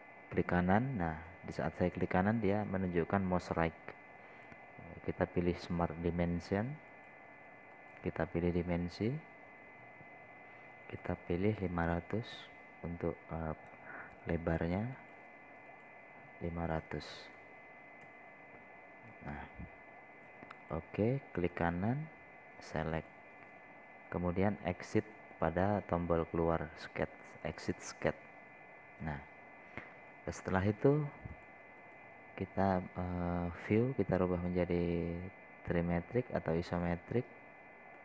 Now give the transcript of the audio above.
klik kanan. Nah, di saat saya klik kanan dia menunjukkan mouse right. Kita pilih Smart Dimension, kita pilih dimensi, kita pilih 500 untuk lebarnya 500. Nah, oke, klik kanan, select, kemudian exit pada tombol keluar sketch, exit sketch. Nah, setelah itu kita view, kita rubah menjadi trimetric atau isometric.